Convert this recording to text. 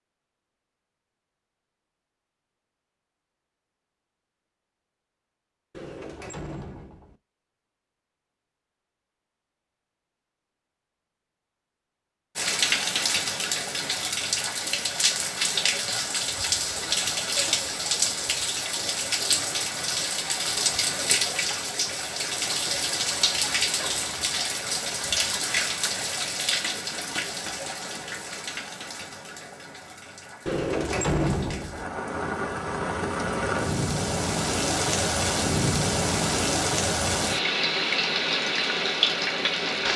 (no speech)